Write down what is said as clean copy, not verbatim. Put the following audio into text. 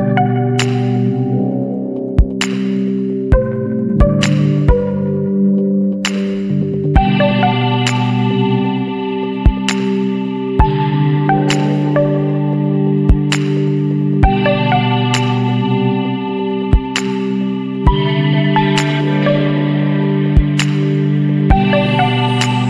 (no speech)